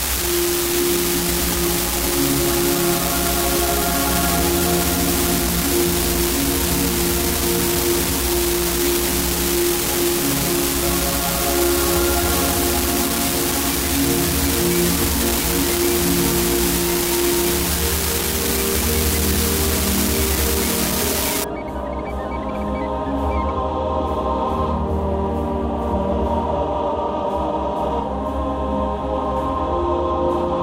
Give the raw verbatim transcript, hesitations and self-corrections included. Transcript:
(no speech)